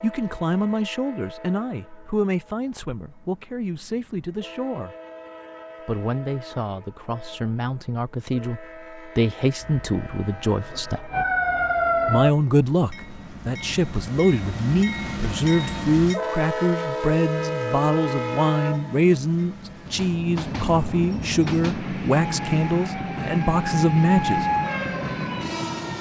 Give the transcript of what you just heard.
You can climb on my shoulders, and I, who am a fine swimmer, will carry you safely to the shore." But when they saw the cross surmounting our cathedral, they hastened to it with a joyful step. My own good luck. That ship was loaded with meat, preserved food, crackers, breads, bottles of wine, raisins, cheese, coffee, sugar, wax candles, and boxes of matches.